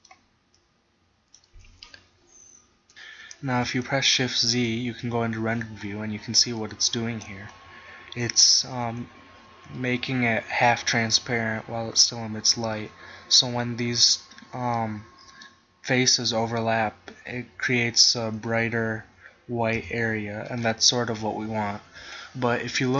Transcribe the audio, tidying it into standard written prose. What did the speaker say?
Now if you press Shift Z, you can go into rendered view and you can see what it's doing here. It's making it half transparent while it still emits light. So when these faces overlap, it creates a brighter white area, and that's sort of what we want. But if you look